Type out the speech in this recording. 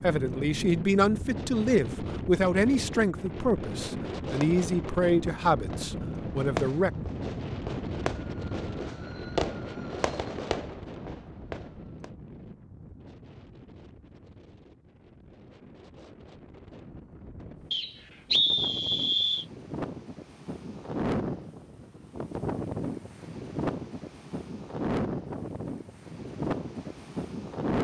Evidently, she had been unfit to live, without any strength of purpose, an easy prey to habits, one of the